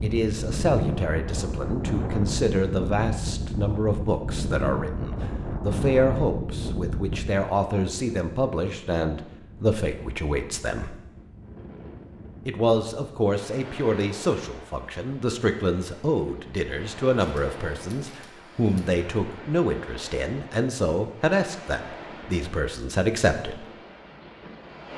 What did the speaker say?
It is a salutary discipline to consider the vast number of books that are written, the fair hopes with which their authors see them published, and the fate which awaits them. It was, of course, a purely social function. The Stricklands owed dinners to a number of persons whom they took no interest in, and so had asked them. These persons had accepted.